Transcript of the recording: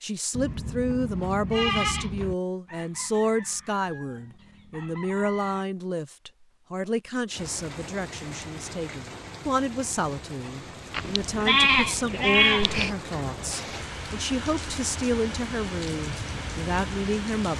She slipped through the marble vestibule and soared skyward in the mirror-lined lift, hardly conscious of the direction she was taking. Wanted was solitude, and the time to put some order into her thoughts, and she hoped to steal into her room without meeting her mother.